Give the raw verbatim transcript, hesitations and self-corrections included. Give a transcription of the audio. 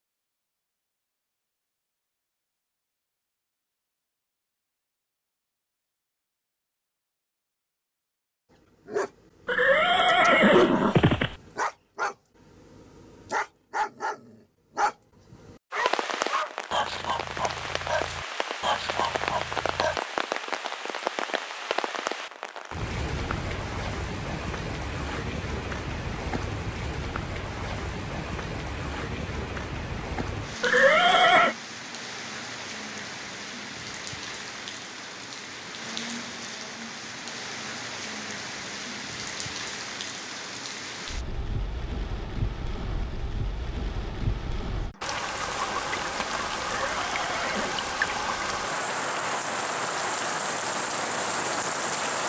(no speech)